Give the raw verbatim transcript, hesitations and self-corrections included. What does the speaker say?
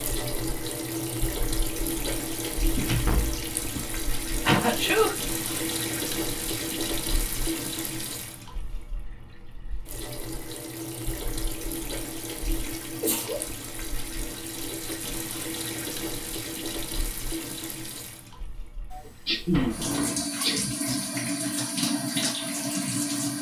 Achoo!